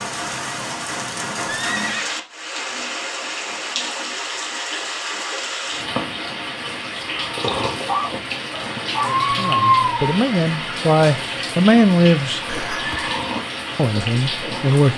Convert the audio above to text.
For the man. Why, the man lives. Oh, it works.